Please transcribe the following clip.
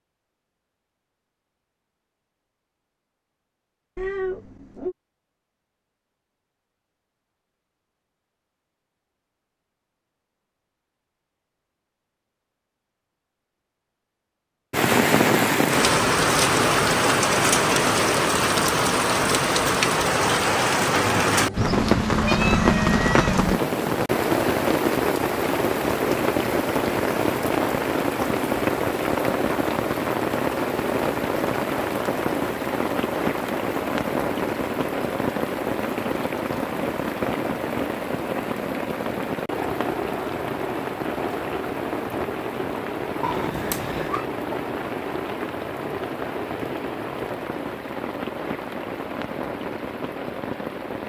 (no speech)